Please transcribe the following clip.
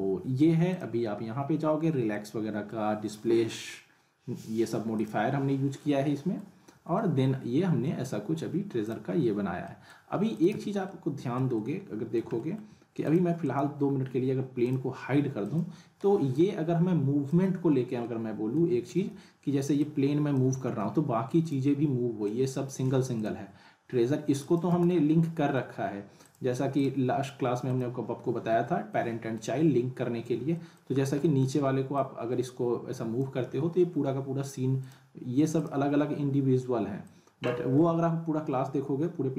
तो ये है। अभी आप यहाँ पे जाओगे, रिलैक्स वगैरह का, डिस्प्लेश, ये सब मॉडिफायर हमने यूज किया है इसमें, और देन ये हमने ऐसा कुछ अभी ट्रेजर का ये बनाया है। अभी एक चीज़ आपको ध्यान दोगे, अगर देखोगे कि अभी मैं फ़िलहाल 2 मिनट के लिए अगर प्लेन को हाइड कर दूं, तो ये अगर मैं मूवमेंट को लेके अगर मैं बोलूँ एक चीज़ कि जैसे ये प्लेन मैं मूव कर रहा हूँ तो बाकी चीज़ें भी मूव हो, ये सब सिंगल है। ट्रेजर इसको तो हमने लिंक कर रखा है, जैसा कि लास्ट क्लास में हमने आपको बताया था पेरेंट एंड चाइल्ड लिंक करने के लिए। तो जैसा कि नीचे वाले को आप अगर इसको ऐसा मूव करते हो तो ये पूरा का पूरा सीन, ये सब अलग अलग इंडिविजुअल हैं, बट वो अगर आप पूरा क्लास देखोगे, पूरे